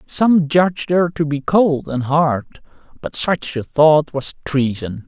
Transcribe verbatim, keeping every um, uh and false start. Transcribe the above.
Some judged her to be cold and hard, but such a thought was treason.